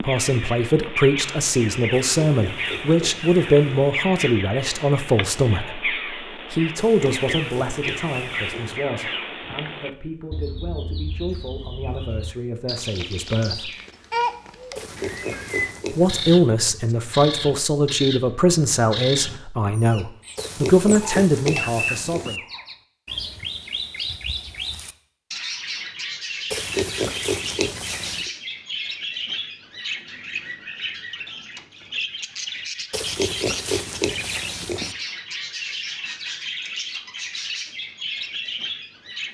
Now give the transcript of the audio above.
Parson Playford preached a seasonable sermon, which would have been more heartily relished on a full stomach. He told us what a blessed time Christmas was, and that people did well to be joyful on the anniversary of their Saviour's birth. What illness in the frightful solitude of a prison cell is, I know. The governor tendered me half a sovereign.